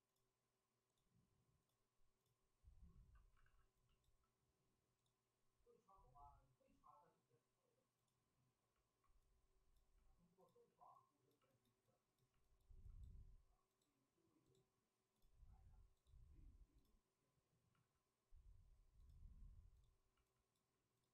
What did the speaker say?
(no speech)